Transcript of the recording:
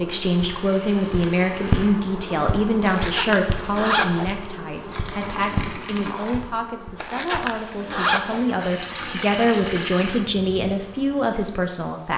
exchanged clothing with the American in detail, even down to shirts, collars, and neckties, had tagged in his own pockets the several articles he took from the other, together with the jointed jimmy and a few of his personal effects.